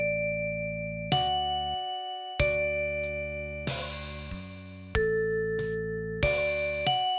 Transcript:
(no speech)